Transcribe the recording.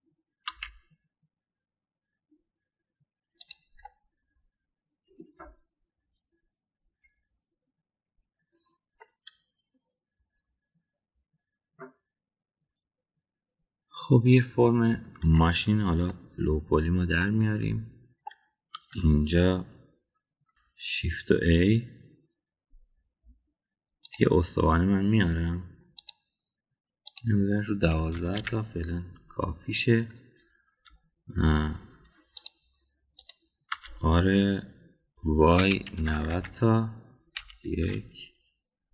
خب یه فرم ماشین حالا لو پولی ما در میاریم. اینجا شیفت و A یه استوانه من میارم، نمیدونم رو 12 تا فعلا کافیشه. آره وای 90 تا 1